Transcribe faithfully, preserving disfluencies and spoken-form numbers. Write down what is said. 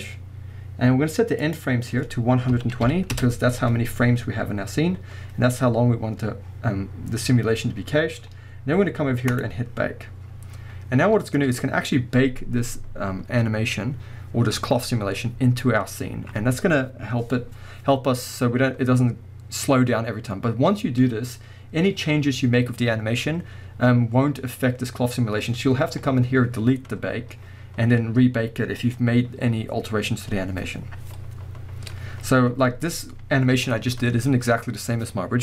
And we're going to set the end frames here to one hundred twenty because that's how many frames we have in our scene, and that's how long we want the, um, the simulation to be cached. And then we're going to come over here and hit bake. And now what it's going to do is it's going to actually bake this um, animation or this cloth simulation into our scene, and that's going to help it help us so we don't it doesn't slow down every time. But once you do this, any changes you make with the animation um, won't affect this cloth simulation. So you'll have to come in here, delete the bake, and then rebake it if you've made any alterations to the animation. So like this animation I just did isn't exactly the same as my original